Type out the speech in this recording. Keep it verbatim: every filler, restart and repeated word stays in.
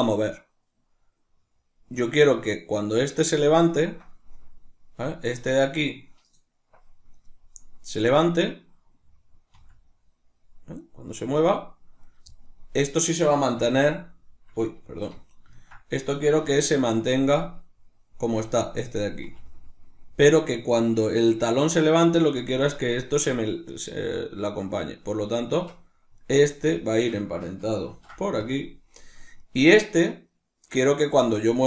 a mover. Yo quiero que cuando este se levante, ¿vale? Este de aquí se levante, ¿vale? Cuando se mueva, esto sí se va a mantener. Uy, perdón. Esto quiero que se mantenga como está este de aquí. Pero que cuando el talón se levante, lo que quiero es que esto se me se lo acompañe. Por lo tanto, este va a ir emparentado por aquí. Y este, quiero que cuando yo mueva